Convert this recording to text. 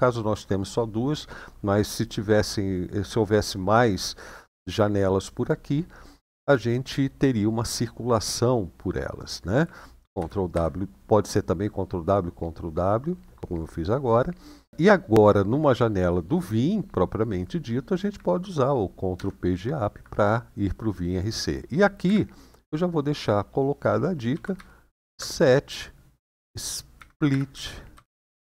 caso nós temos só 2, mas se houvesse mais janelas por aqui, a gente teria uma circulação por elas, né? Ctrl W, pode ser também Ctrl W, como eu fiz agora. E agora, numa janela do Vim, propriamente dito, a gente pode usar o Ctrl Page Up para ir para o Vim RC. E aqui, eu já vou deixar colocada a dica, Set Split